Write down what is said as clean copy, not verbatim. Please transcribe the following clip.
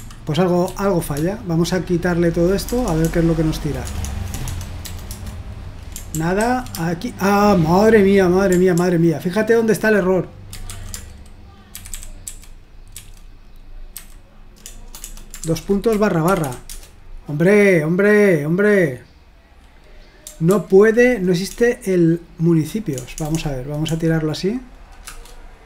Pues algo falla. Vamos a quitarle todo esto, a ver qué es lo que nos tira. Nada, aquí... ¡Ah, madre mía, madre mía, madre mía! Fíjate dónde está el error. Dos puntos //. ¡Hombre, hombre, hombre! No puede, no existe el municipios. Vamos a ver, vamos a tirarlo así.